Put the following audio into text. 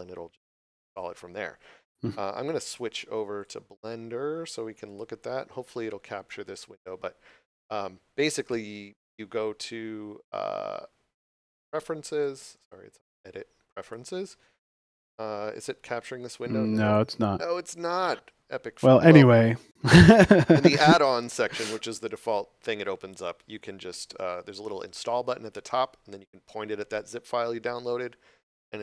and it'll just install it from there. I'm going to switch over to Blender so we can look at that. Hopefully it'll capture this window, but basically you go to Preferences. Sorry, it's Edit, Preferences. Is it capturing this window? No, it's not. No, it's not. Epic. Well, anyway. In the add-on section, which is the default thing it opens up, you can just, there's a little install button at the top, and then you can point it at that zip file you downloaded, and